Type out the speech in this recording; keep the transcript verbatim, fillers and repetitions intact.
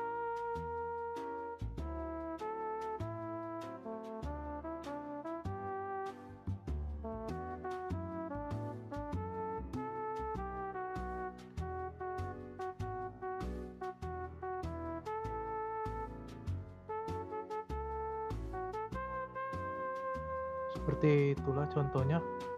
Seperti itulah contohnya.